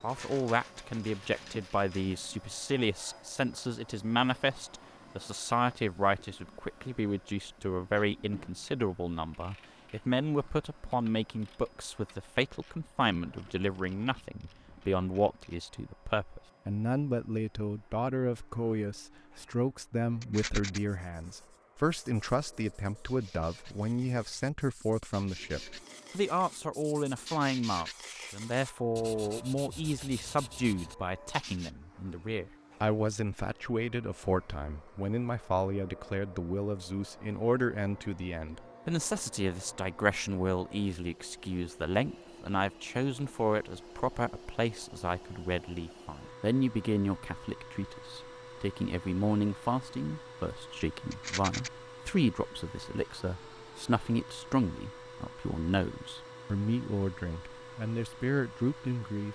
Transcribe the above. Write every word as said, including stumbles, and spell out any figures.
After all that can be objected by these supercilious censors, it is manifest the society of writers would quickly be reduced to a very inconsiderable number if men were put upon making books with the fatal confinement of delivering nothing beyond what is to the purpose. And none but Leto, daughter of Coeus, strokes them with her dear hands. First entrust the attempt to a dove when ye have sent her forth from the ship. The arts are all in a flying march, and therefore more easily subdued by attacking them in the rear. I was infatuated aforetime, when in my folly I declared the will of Zeus in order and to the end. The necessity of this digression will easily excuse the length, and I have chosen for it as proper a place as I could readily find. Then you begin your Catholic treatise, taking every morning fasting, first shaking the vial, three drops of this elixir, snuffing it strongly up your nose. For meat or drink, and their spirit drooped in grief,